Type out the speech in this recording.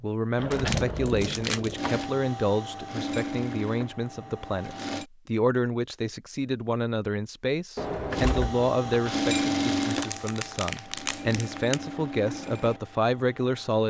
will remember the speculation in which Kepler indulged respecting the arrangements of the planets, the order in which they succeeded one another in space, and the law of their respective distances from the sun, and his fanciful guess about the 5 regular solids